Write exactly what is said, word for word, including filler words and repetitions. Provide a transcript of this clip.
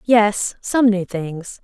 Yes, some new things.